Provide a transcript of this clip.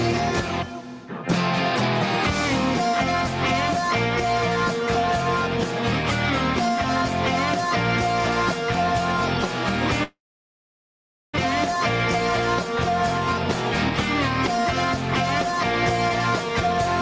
(no speech)